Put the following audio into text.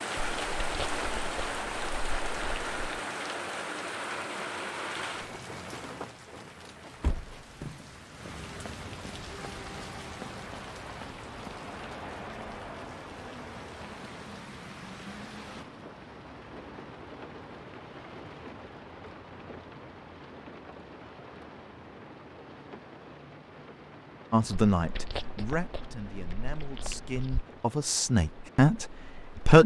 Part of the night, wrapped in the enameled skin of a snake cat,